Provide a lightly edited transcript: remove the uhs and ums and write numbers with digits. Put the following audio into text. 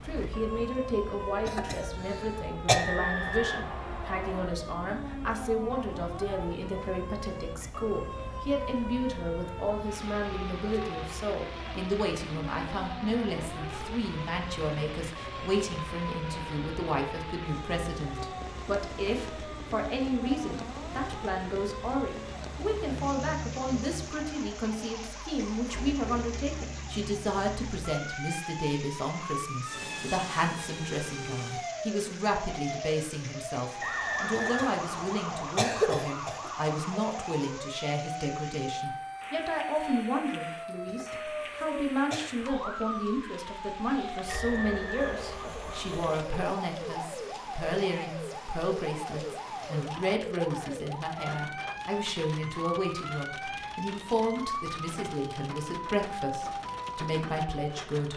True, he had made her take a wide interest in everything within the line of vision, tagging on his arm as they wandered off daily in their peripatetic school. He had imbued her with all his manly nobility of soul. In the waiting room, I found no less than 3 mantua makers waiting for an interview with the wife of the new president. But if, for any reason, that plan goes awry, we can fall back upon this prettily conceived scheme which we have undertaken. She desired to present Mr. Davis on Christmas with a handsome dressing gown. He was rapidly debasing himself, and although I was willing to work for him, I was not willing to share his degradation. Yet I often wonder, Louise, how we managed to live upon the interest of that money for so many years. She wore a pearl necklace, pearl earrings, pearl bracelets, and red roses in her hair. I was shown into a waiting room and informed that Mrs. Lincoln was at breakfast to make my pledge good.